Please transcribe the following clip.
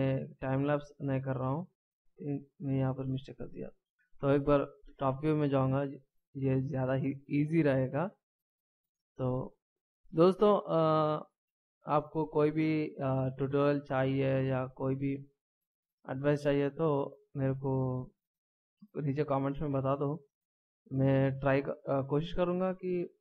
Time lapse नहीं कर रहा हूँ, मैं यहाँ पर मिस्टेक कर दिया। तो एक बार टॉप व्यू में जाऊँगा, ये ज़्यादा ही ईजी रहेगा। तो दोस्तों आपको कोई भी ट्यूटोरियल चाहिए या कोई भी एडवाइस चाहिए तो मेरे को नीचे कमेंट्स में बता दो। मैं कोशिश करूँगा कि